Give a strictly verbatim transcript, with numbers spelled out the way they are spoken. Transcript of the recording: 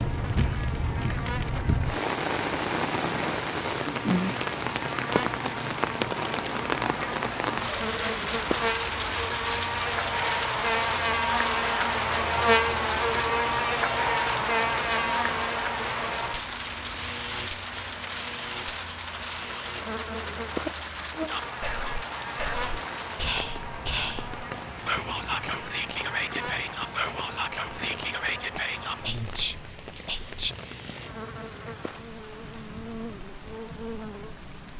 H, H.